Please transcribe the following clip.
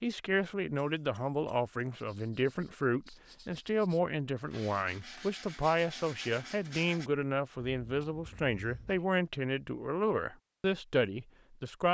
He scarcely noted the humble offerings of indifferent fruit, and still more indifferent wine, which the pious Socia had deemed good enough for the invisible stranger they were intended to allure. This study, the scribe